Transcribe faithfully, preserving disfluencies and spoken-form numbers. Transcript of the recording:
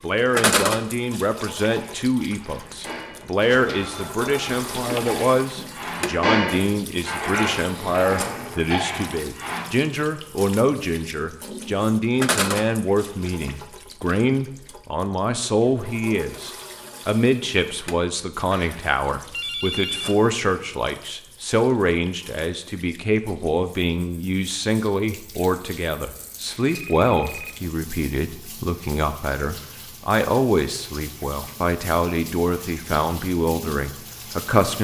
Blair and John represent two epochs. Blair is the British Empire that was. John Dean is the British Empire that is to be. Ginger or no ginger, John Dean's a man worth meeting. Green, on my soul he is. Amidships was the conning tower, with its four searchlights, so arranged as to be capable of being used singly or together. Sleep well, he repeated, looking up at her. I always sleep well. Vitality Dorothy found bewildering. Accustomed